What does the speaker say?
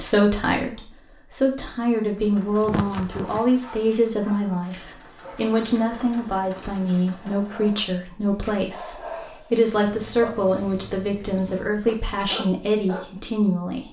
So tired of being whirled on through all these phases of my life, in which nothing abides by me, no creature, no place. It is like the circle in which the victims of earthly passion eddy continually.